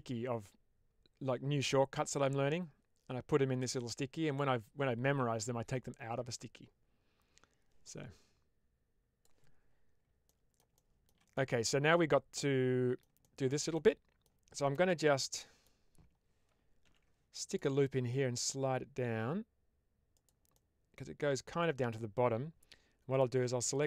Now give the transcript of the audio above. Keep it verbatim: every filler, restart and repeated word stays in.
of like new shortcuts that I'm learning, and I put them in this little sticky, and when I've when I've memorized them, I take them out of a sticky. So okay, so now we got to do this little bit. So I'm going to just stick a loop in here and slide it down because it goes kind of down to the bottom. What I'll do is I'll select